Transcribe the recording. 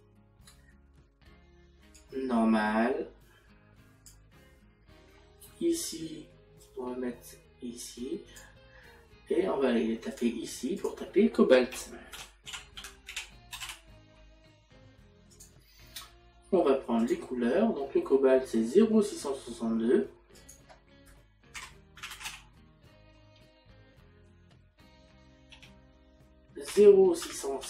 normal. Ici, on va mettre ici. Et on va aller taper ici pour taper cobalt. On va prendre les couleurs. Donc le cobalt c'est 0,662.